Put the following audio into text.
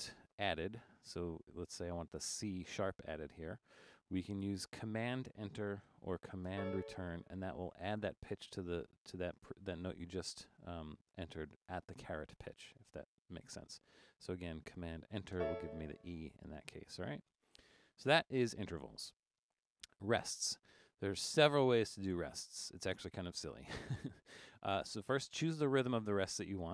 want added, so let's say I want the C# added here, we can use Command Enter or Command Return, and that will add that pitch to that note you just entered at the caret pitch, if that makes sense. So again, Command Enter will give me the E in that case, all right? So that is intervals. Rests. There's several ways to do rests. It's actually kind of silly. So first, choose the rhythm of the rest that you want.